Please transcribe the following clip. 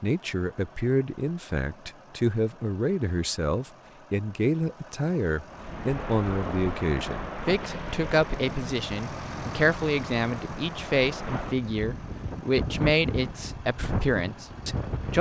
Nature appeared in fact to have arrayed herself in gala attire in honor of the occasion. Fix took up a position and carefully examined each face and figure which made its appearance.